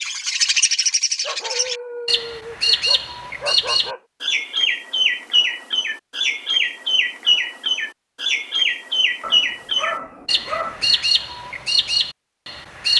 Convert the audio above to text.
(no speech)